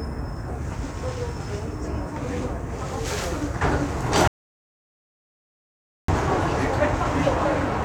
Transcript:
(no speech)